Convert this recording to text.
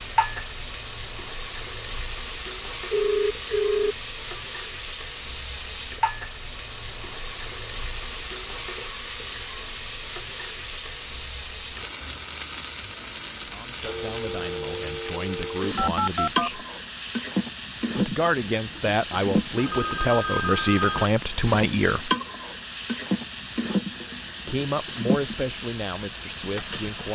Shut down the dynamo and joined the group on the beach. To guard against that, I will sleep with the telephone receiver clamped to my ear. Came up more especially now, Mr. Swift, he inquired.